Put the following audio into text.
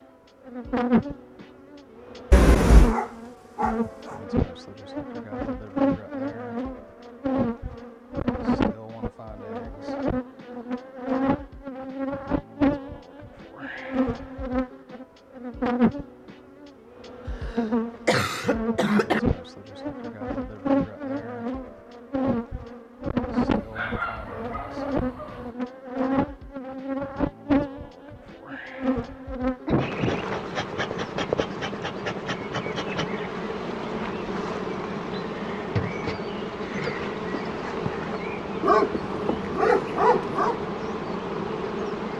So just have to go a little bit right there. Still want to find eggs. So just have to go a little bit right there. Still want to find eggs.